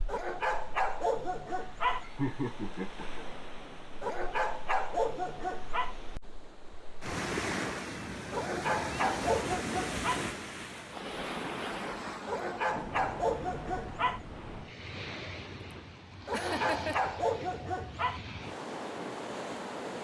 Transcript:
(no speech)